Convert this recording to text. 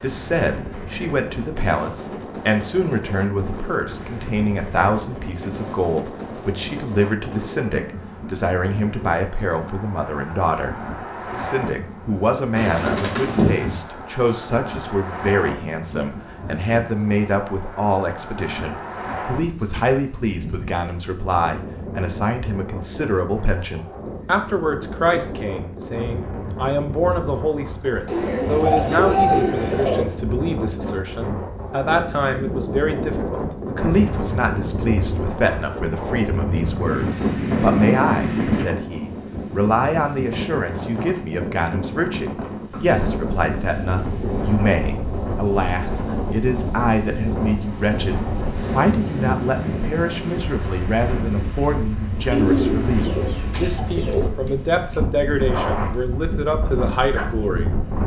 This said, she went to the palace, and soon returned with a purse containing 1,000 pieces of gold, which she delivered to the Syndic, desiring him to buy apparel for the mother and daughter. The Syndic, who was a man of a good taste, chose such as were very handsome, and had them made up with all expedition. Caliph was highly pleased with Ganem's reply, and assigned him a considerable pension. Afterwards Christ came, saying, "I am born of the Holy Spirit," though it is now easy for the Christians to believe this assertion. At that time it was very difficult. The Caliph was not displeased with Fetnah for the freedom of these words. "But may I," said he, "rely on the assurance you give me of Ganem's virtue?" "Yes," replied Fetnah, "you may. Alas! it is I that have made you wretched. Why did you not let me perish miserably rather than afford me your generous relief?" This people, from the depths of degradation, were lifted up to the height of glory.